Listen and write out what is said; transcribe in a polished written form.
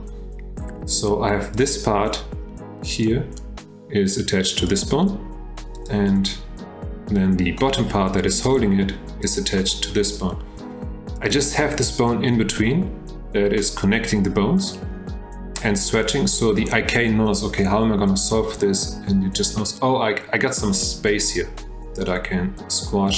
So I have this part here is attached to this bone, and then the bottom part that is holding it is attached to this bone. I just have this bone in between that is connecting the bones and stretching, so the IK knows, okay, how am I gonna solve this? And it just knows, oh, I got some space here that I can squash